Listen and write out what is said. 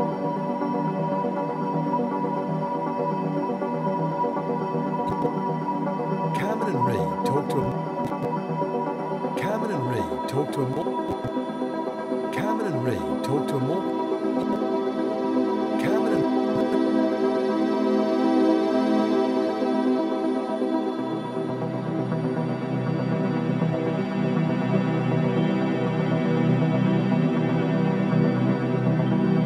Carmen and Reed talk to a more